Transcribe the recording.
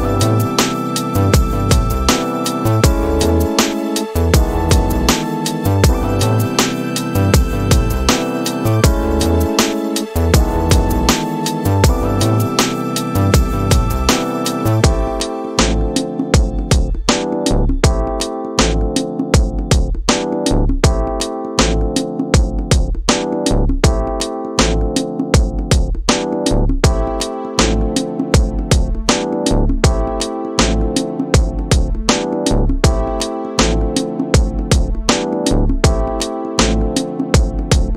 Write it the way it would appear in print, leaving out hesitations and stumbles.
(no speech)